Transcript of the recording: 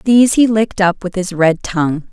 These he licked up with his red tongue.